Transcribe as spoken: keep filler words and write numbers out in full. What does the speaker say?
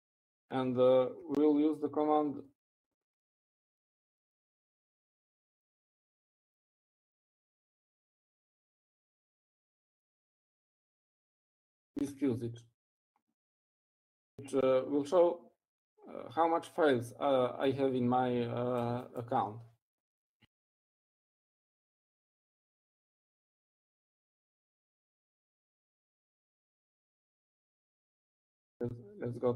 and uh, we'll use the command disk usage, which uh, will show uh, how much files uh, I have in my uh, account. Let's go